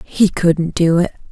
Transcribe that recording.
He couldn't do it.